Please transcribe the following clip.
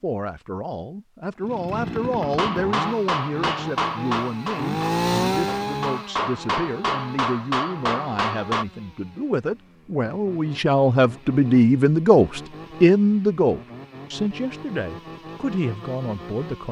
For after all, there is no one here except you and me. And if the notes disappear, and neither you nor I have anything to do with it, well, we shall have to believe in the ghost. Since yesterday. Could he have gone on board the